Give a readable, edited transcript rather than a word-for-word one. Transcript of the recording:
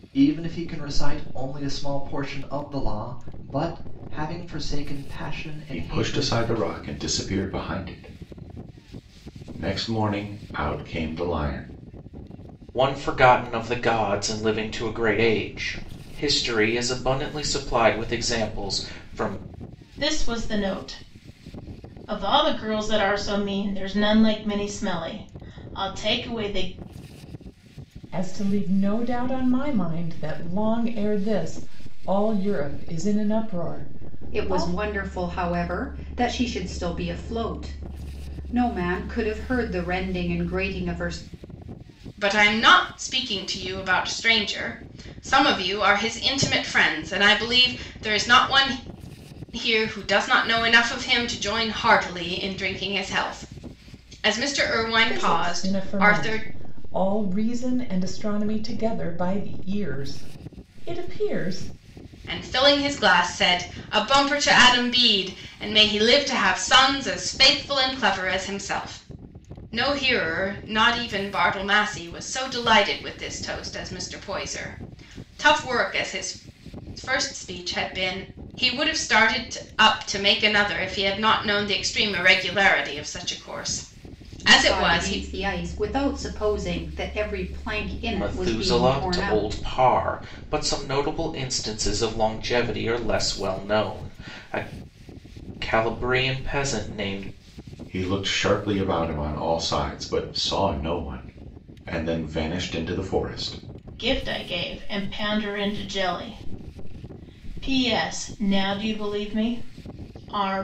even if he can recite only a small portion of the law, but having forsaken passion and he pushed aside the rock and disappeared behind it. Next morning, out came the lion. One forgotten of the gods and living to a great age. History is abundantly supplied with examples from... This was the note. Of all the girls that are so mean, there's none like Minnie Smelly. I'll take away the... As to leave no doubt on my mind that long ere this, all Europe is in an uproar. It was wonderful, however, that she should still be afloat. No man could have heard the rending and grating of her... But I am not speaking to you about a stranger. Some of you are his intimate friends, and I believe there is not one here who does not know enough of him to join heartily in drinking his health. As Mr. Irwine paused, Arthur... All reason and astronomy together by the ears, it appears. And filling his glass said, a bumper to Adam Bede, and may he live to have sons as faithful and clever as himself. No hearer, not even Bartle Massey, was so delighted with this toast as Mr. Poyser. Tough work as his first speech had been, he would have started up to make another if he had not known the extreme irregularity of such a course. As it was, he the ice without supposing that every plank in it was being torn to old par, but some notable instances of longevity are less well known. A Calabrian peasant named... He looked sharply about him on all sides, but saw no one, and then vanished into the forest. Gift I gave, and pound her into jelly. P.S. Now do you believe me?